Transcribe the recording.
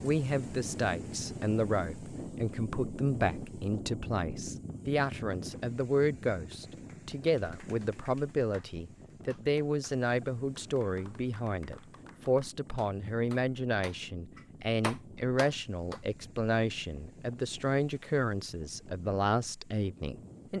We have the stakes and the rope and can put them back into place. The utterance of the word ghost, together with the probability that there was a neighbourhood story behind it, forced upon her imagination an irrational explanation of the strange occurrences of the last evening. An